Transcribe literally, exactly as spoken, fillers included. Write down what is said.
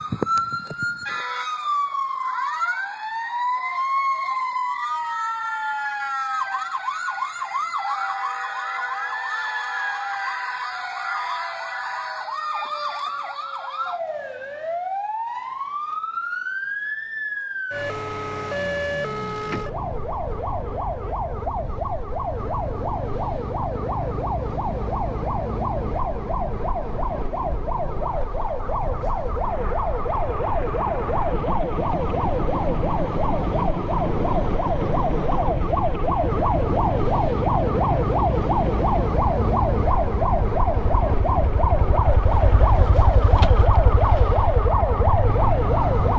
(no speech)